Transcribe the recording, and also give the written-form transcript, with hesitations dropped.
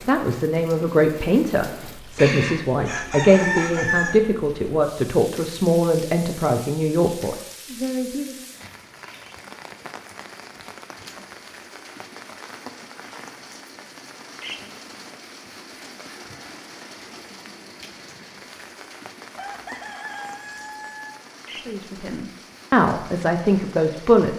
"That was the name of a great painter," said Mrs. White, again feeling how difficult it was to talk to a small and enterprising New York boy. "Very beautiful." With him. Now, as I think of those bullets